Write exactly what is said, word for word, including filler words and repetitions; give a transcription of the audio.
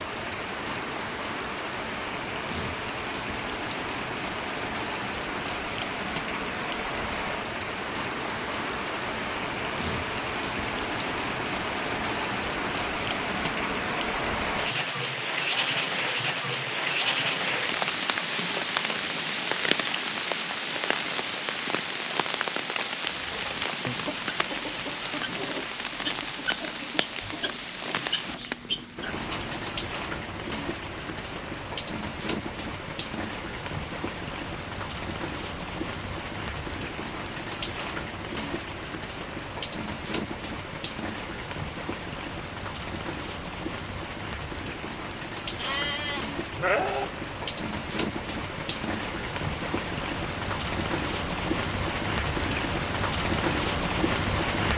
(no speech)